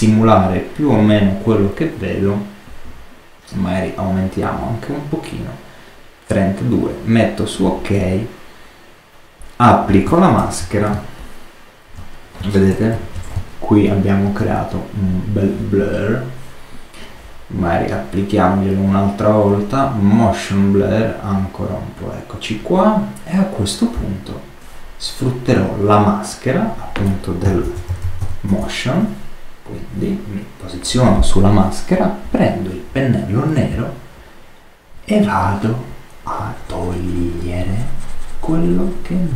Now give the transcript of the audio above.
simulare più o meno quello che vedo, magari aumentiamo anche un pochino, 32, metto su ok, applico la maschera, vedete qui abbiamo creato un bel blur, magari applichiamolo un'altra volta, motion blur ancora un po', eccoci qua, e a questo punto sfrutterò la maschera appunto del motion, quindi mi posiziono sulla maschera, prendo il pennello nero e vado a togliere quello che